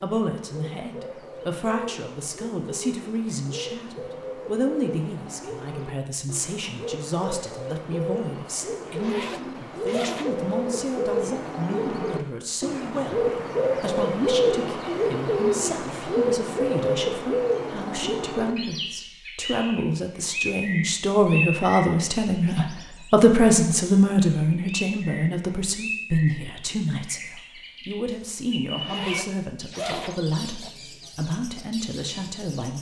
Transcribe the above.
A bullet in the head, a fracture of the skull, the seat of reason shattered. With only these can I compare the sensation which exhausted and left me void of sleep. In truth, Monsieur Darzac knew the murderer so well that while wishing to kill him himself, he was afraid I should find him. How she trembles at the strange story her father was telling her, of the presence of the murderer in her chamber and of the pursuit. Been here 2 nights ago. You would have seen your humble servant at the top of a ladder, about to enter the chateau by